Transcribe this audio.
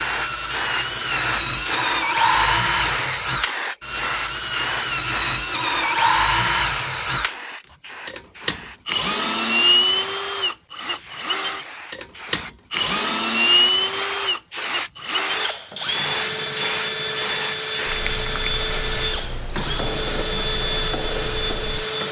(no speech)